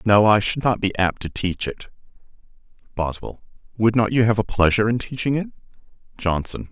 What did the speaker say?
No, I should not be apt to teach it. Boswell. Would not you have a pleasure in teaching it? Johnson.